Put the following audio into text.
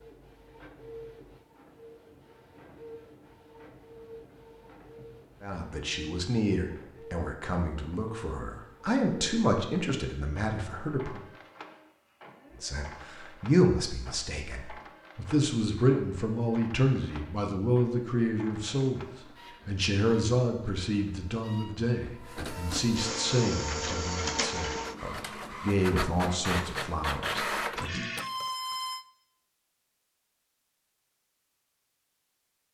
That she was near and were coming to look for her. I am too much interested in the matter for her to said, "You must be mistaken. This was written from all eternity by the will of the Creator of souls." And Scheherazade perceived the dawn of day and ceased saying what the night said, gay with all sorts of flowers.